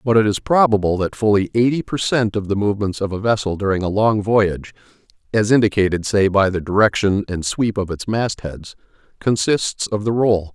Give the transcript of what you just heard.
but it is probable that fully 80% of the movements of a vessel during a long voyage, as indicated, say, by the direction and sweep of its mastheads, consists of the roll.